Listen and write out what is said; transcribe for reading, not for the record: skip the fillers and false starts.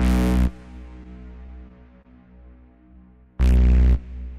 (no speech)